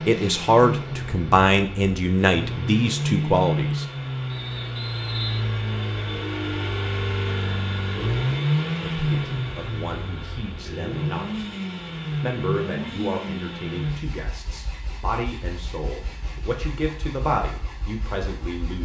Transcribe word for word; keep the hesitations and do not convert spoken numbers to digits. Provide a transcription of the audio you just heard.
It is hard to combine and unite these two qualities. The piety of one who heeds them not. Remember that you are entertaining two guests, body and soul. What you give to the body, you presently lose